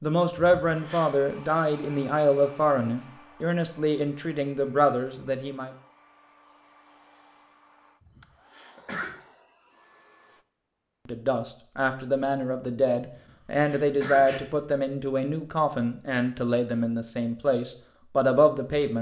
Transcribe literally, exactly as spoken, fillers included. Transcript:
The most reverend father died in the Isle of Farne, earnestly entreating the brothers that he might to dust after the manner of the dead, and they desired to put them into a new coffin, and to lay them in the same place, but above the pavement.